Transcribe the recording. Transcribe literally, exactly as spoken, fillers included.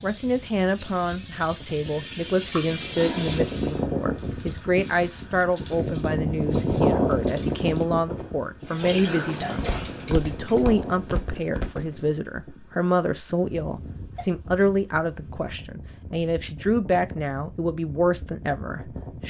Resting his hand upon the house table, Nicholas Higgins stood in the midst of the floor, his great eyes startled open by the news he had heard as he came along the court. For many busy times, he would be totally unprepared for his visitor. Her mother, so ill, seemed utterly out of the question, and yet if she drew back now, it would be worse than ever.